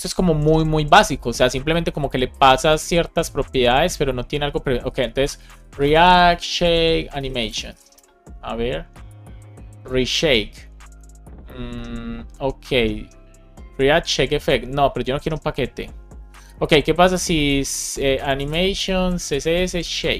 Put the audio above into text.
Esto es como muy básico, o sea, simplemente como que le pasas ciertas propiedades, pero no tiene algo... Ok, entonces, React Shake Animation. A ver. Reshake. Ok. React Shake Effect. No, pero yo no quiero un paquete. Ok, ¿qué pasa si Animation, CSS, Shake?